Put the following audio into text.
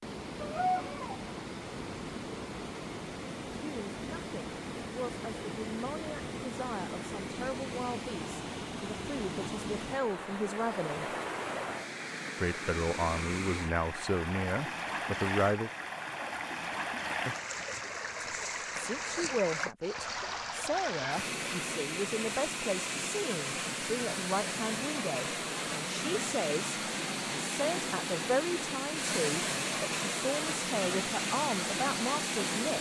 Nothing. It was as the demoniac desire of some terrible wild beast for the food that is withheld from his ravening. The great federal army was now so near, but the rival... Since you will have it, Sarah, you see, was in the best place to see him, being at the right-hand window, and she said at the very time too, that she saw Miss Hare with her arms about Master's neck